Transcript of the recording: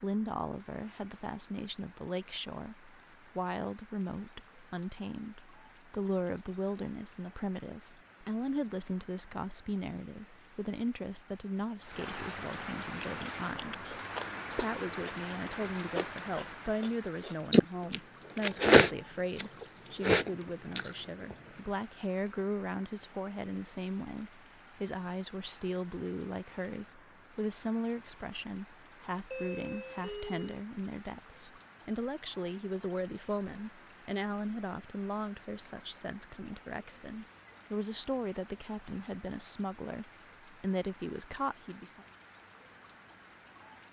Linda Oliver had the fascination of the lake shore, wild, remote, untamed, the lure of the wilderness and the primitive. Ellen had listened to this gossipy narrative with an interest that did not escape Isabel King's observant eyes. Pat was with me, and I told him to go for help, but I knew there was no one at home, and I was horribly afraid, she concluded with another shiver. Black hair grew around his forehead in the same way. His eyes were steel blue, like hers, with a similar expression, half brooding, half tender, in their depths. Intellectually, he was a worthy foeman, and Alan had often longed for such sense coming to Rexton. There was a story that the captain had been a smuggler, and that if he was caught he'd be sent